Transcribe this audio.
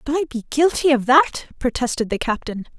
"I'd be guilty of that," protested the captain.